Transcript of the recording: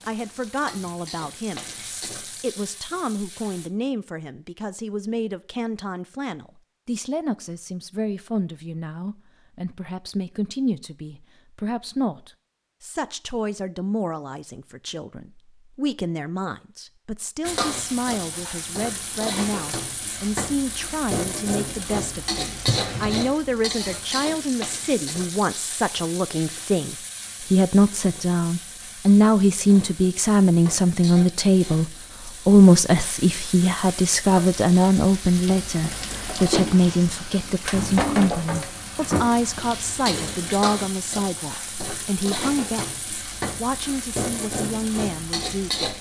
I had forgotten all about him. It was Tom who coined the name for him because he was made of Canton flannel. These Lennoxes seems very fond of you now, and perhaps may continue to be, perhaps not. Such toys are demoralizing for children, weaken their minds, but still he smiled with his red mouth and seemed trying to make the best of things. I know there isn't a child in the city who wants such a looking thing. He had not sat down, and now he seemed to be examining something on the table, almost as if he had discovered an unopened letter which had made him forget the present company. His eyes caught sight of the dog on the sidewalk, and he hung back, watching to see what the young man would do.